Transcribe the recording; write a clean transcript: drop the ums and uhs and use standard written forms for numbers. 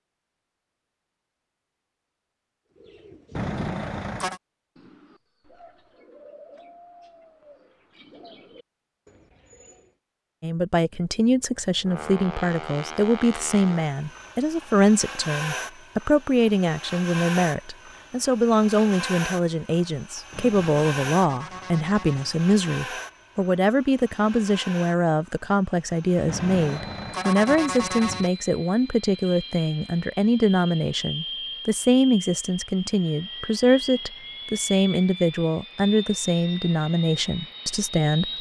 But by a continued succession of fleeting particles, it will be the same man. It is a forensic term, appropriating actions in their merit, and so belongs only to intelligent agents, capable of a law, and happiness and misery. For whatever be the composition whereof the complex idea is made, whenever existence makes it one particular thing under any denomination, the same existence continued preserves it the same individual under the same denomination, to stand